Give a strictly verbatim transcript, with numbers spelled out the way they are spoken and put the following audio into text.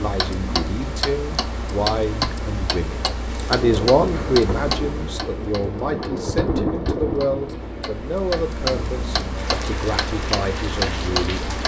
realizing you need to, why, and winning. And is one who imagines that the Almighty sent him into the world for no other purpose but to gratify his unruly appetite.